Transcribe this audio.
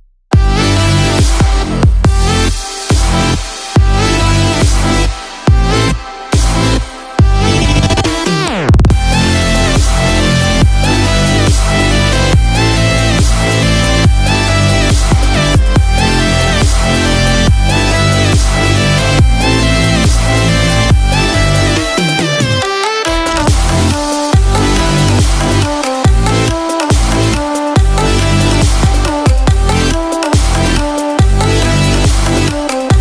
(no speech)